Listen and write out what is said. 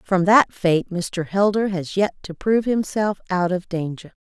From that fate Mr. Helder has yet to prove himself out of danger.